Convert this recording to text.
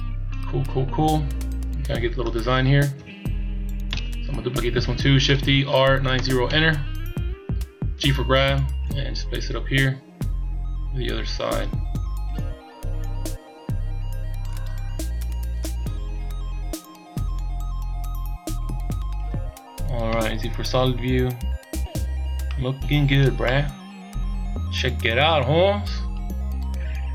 Cool. Kind of get the little design here. So I'm gonna duplicate this one too. Shift D, R90, enter. G for grab, and just place it up here. The other side. Alright, Z for solid view. Looking good, bruh. Check it out, Holmes.